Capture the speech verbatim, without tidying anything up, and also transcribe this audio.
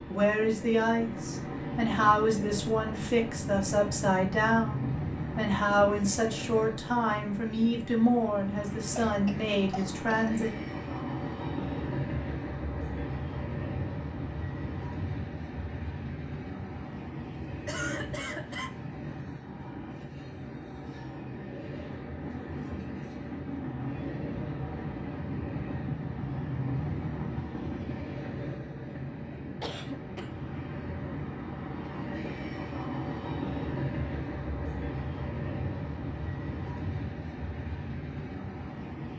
Where is the ice? And how is this one fixed thus upside down? And how in such short time from eve to morn has the sun made his transit?